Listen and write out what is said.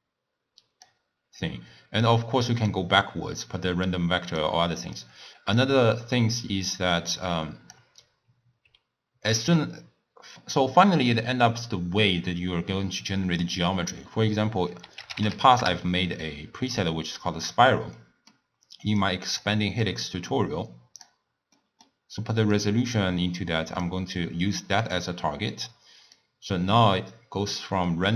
thing. And of course, you can go backwards, put the random vector or other things. Another thing is that so finally it ends up the way that you are going to generate geometry. For example, in the past I've made a preset which is called a spiral in my expanding helix tutorial. So put the resolution into that. I'm going to use that as a target. So now it goes from random